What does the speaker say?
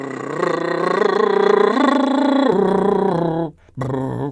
(no speech)